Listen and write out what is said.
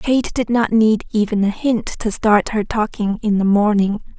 Kate did not need even a hint to start her talking in the morning.